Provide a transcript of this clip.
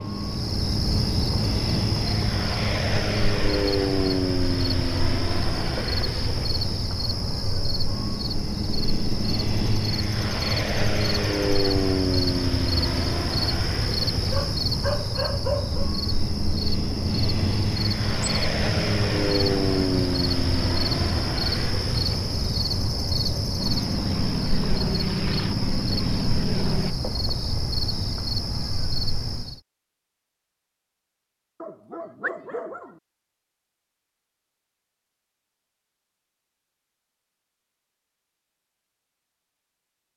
(no speech)